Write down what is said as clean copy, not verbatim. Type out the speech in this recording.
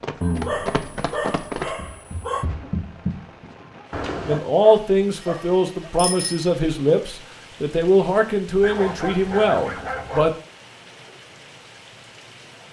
And all things fulfills the promises of his lips, that they will hearken to him and treat him well. But